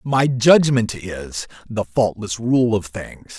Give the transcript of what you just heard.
My judgment is the faultless rule of things.